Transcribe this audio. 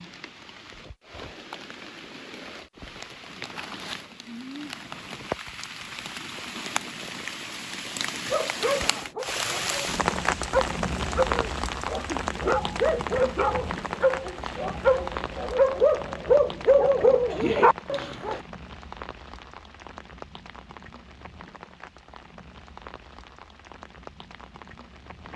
(no speech)